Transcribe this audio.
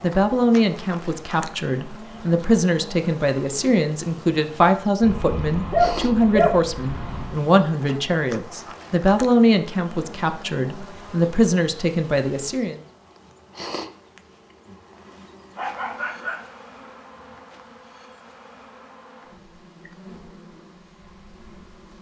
The Babylonian camp was captured, and the prisoners taken by the Assyrians included 5,000 footmen, 200 horsemen, and 100 chariots. The Babylonian camp was captured, and the prisoners taken by the Assyrians.